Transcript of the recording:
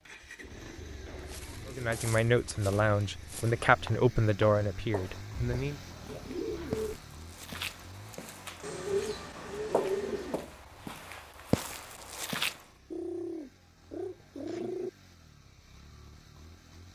Organizing my notes in the lounge when the captain opened the door and appeared. In the meantime,